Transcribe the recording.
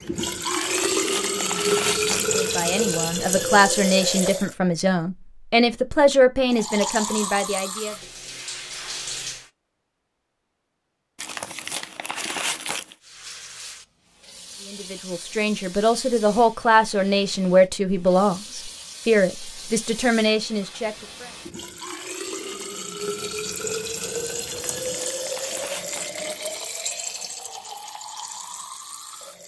by anyone of a class or nation different from his own, and if the pleasure or pain has been accompanied by the idea the individual stranger, but also to the whole class or nation whereto he belongs. Fear it. This determination is checked with